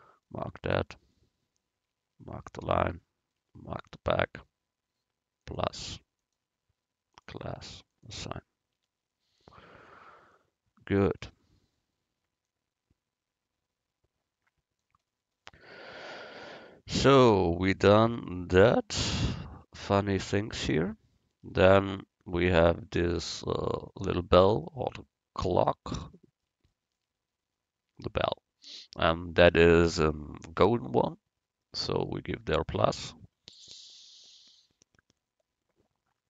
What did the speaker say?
mark that, mark the line, mark the back, plus class assign. Good. So we done that. Funny things here. Then we have this little bell or the clock. The bell. And that is a golden one. So we give there plus.